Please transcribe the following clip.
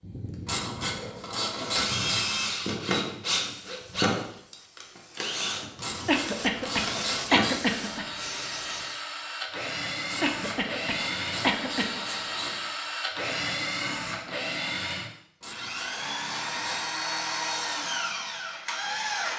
(no speech)